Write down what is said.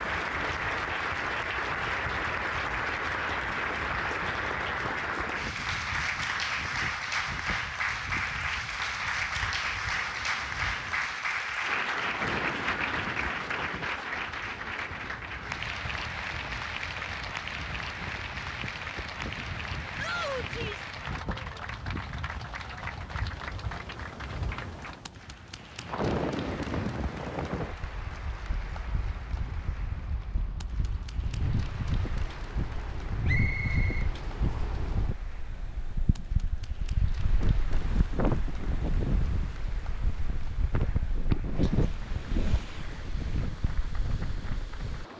(no speech)